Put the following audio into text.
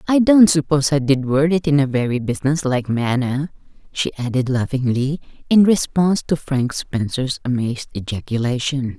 "I don't suppose I did word it in a very businesslike manner," she added laughingly in response to Frank Spencer's amazed ejaculation.